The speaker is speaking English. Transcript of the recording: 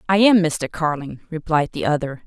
"I am Mr. Carling," replied the other.